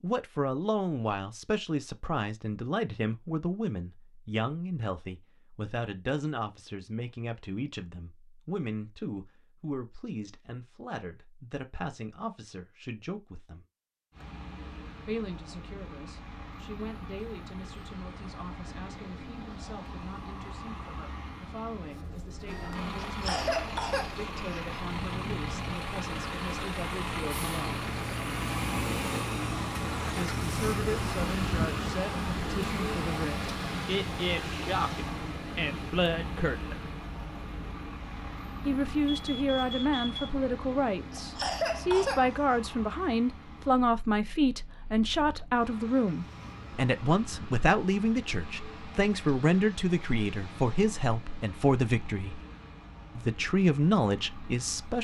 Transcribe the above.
What for a long while specially surprised and delighted him were the women, young and healthy, without a dozen officers making up to each of them. Women, too, who were pleased and flattered that a passing officer should joke with them. Failing to secure this, she went daily to Mr. Tumulty's office asking if he himself would not intercede for her. The following is the statement of Mrs. Miller, dictated upon her release in the presence of Mr. W. Field Malone. This conservative Southern judge set the petition for the writ. It is shocking and blood-curdling. He refused to hear our demand for political rights. Seized by guards from behind, flung off my feet, and shot out of the room. And at once, without leaving the church, thanks were rendered to the Creator for his help and for the victory. The tree of knowledge is special.